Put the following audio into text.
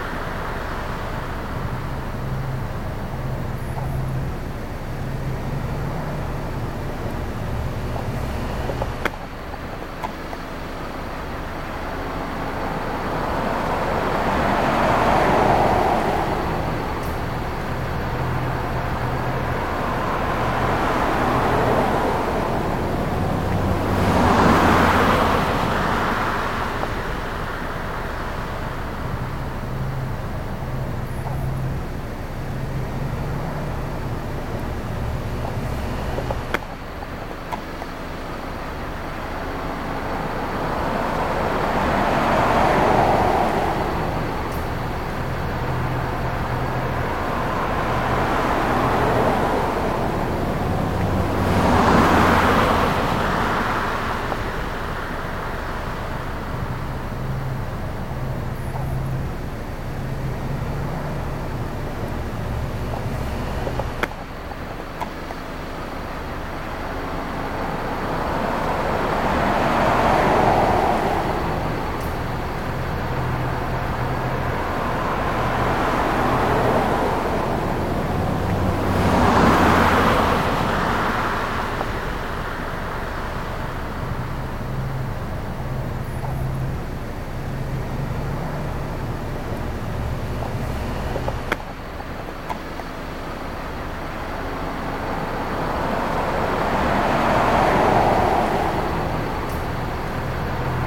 (no speech)